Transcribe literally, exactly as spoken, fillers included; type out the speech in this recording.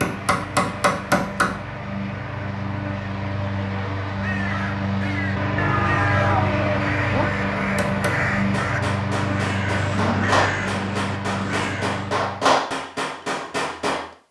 (no speech)